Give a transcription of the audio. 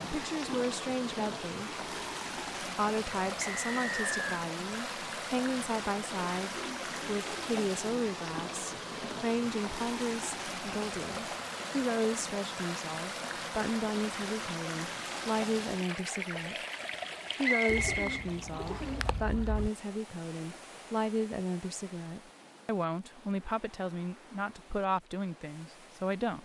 Pictures were a strange medley. Autotypes of some artistic value, hanging side by side with hideous oleographs, framed in ponderous gilding. He rose, stretched himself, buttoned on his heavy coat, lighted a lamp of cigarette. He rose, stretched himself, buttoned on his heavy coat, and lighted a lamp of cigarette. I won't, only Poppet tells me not to put off doing things, so I don't.